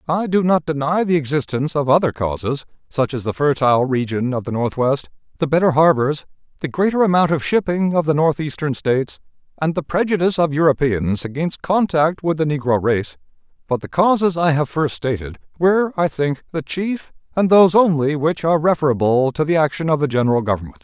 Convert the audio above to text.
I do not deny the existence of other causes, such as the fertile region of the Northwest, the better harbors, the greater amount of shipping of the northeastern states, and the prejudice of Europeans against contact with the Negro race. But the causes I have first stated were, I think, the chief, and those only which are referable to the action of the general government.